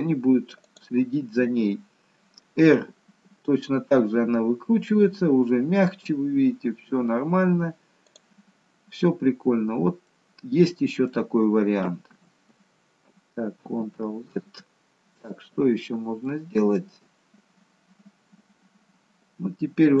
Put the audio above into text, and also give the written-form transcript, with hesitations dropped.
они будут следить за ней. R точно так же она выкручивается, уже мягче, вы видите, все нормально, все прикольно. Вот есть еще такой вариант. Так, Ctrl-Z. Так, что еще можно сделать? Ну, теперь